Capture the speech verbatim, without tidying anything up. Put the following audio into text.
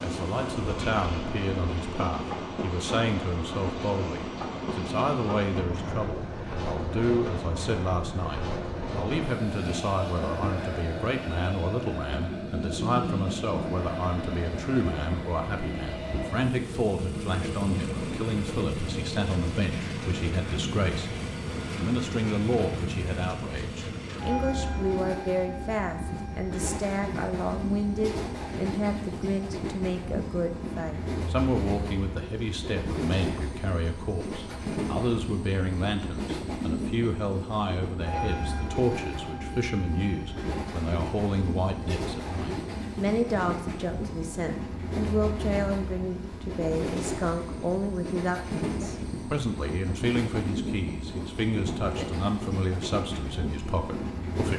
As the lights of the town appeared on his path, he was saying to himself boldly, "Since either way there is trouble, I'll do as I said last night. I'll leave heaven to decide whether I'm to be a great man or a little man, and decide for myself whether I'm to be a true man or a happy man." A frantic thought had flashed on him of killing Philip as he sat on the bench which he had disgraced, administering the law which he had outraged. English blew are very fast, and the staff are long-winded and have the grit to make a good fight. Some were walking with the heavy step of men who carry a corpse. Others were bearing lanterns, and a few held high over their heads the torches which fishermen use when they are hauling white nets at night. Many dogs have jumped to the scent, and will trail and bring to bay a skunk only with reluctance. Presently, in feeling for his keys, his fingers touched an unfamiliar substance in his pocket.